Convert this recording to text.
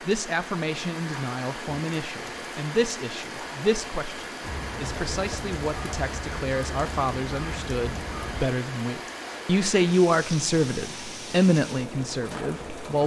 This affirmation and denial form an issue, and this issue, this question, is precisely what the text declares our fathers understood better than we. You say you are conservative, eminently conservative, while